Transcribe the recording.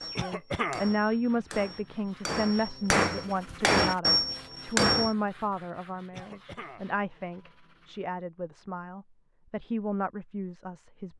and now you must beg the king to send messengers at once to Granada to inform my father of our marriage, and I think," she added with a smile, "that he will not refuse us his